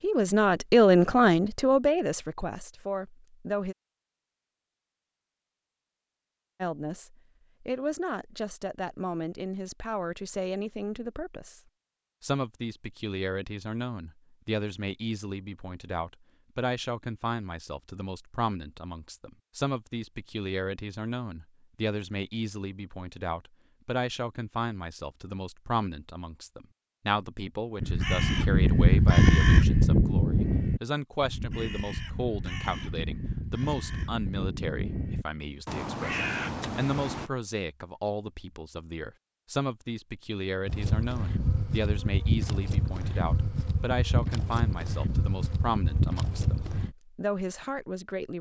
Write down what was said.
He was not ill-inclined to obey this request, for, though his mildness, it was not just at that moment in his power to say anything to the purpose. Some of these peculiarities are known, the others may easily be pointed out, but I shall confine myself to the most prominent amongst them. Some of these peculiarities are known, the others may easily be pointed out, but I shall confine myself to the most prominent amongst them. Now the people, which is thus carried away by the illusions of glory, is unquestionably the most cold and calculating, the most unmilitary, if I may use the expression, and the most prosaic of all the peoples of the earth. Some of these peculiarities are known, the others may easily be pointed out, but I shall confine myself to the most prominent amongst them. Though his heart was greatly